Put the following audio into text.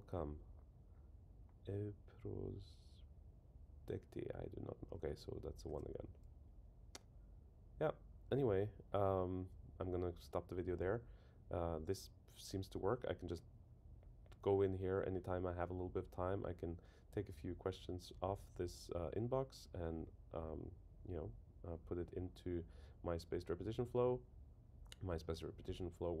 come. Eprosdecti, I do not know. Okay, so that's the one again. Yeah, anyway, I'm gonna stop the video there. This seems to work. I can just go in here anytime I have a little bit of time. I can take a few questions off this inbox and you know, put it into my spaced repetition flow. My spaced repetition flow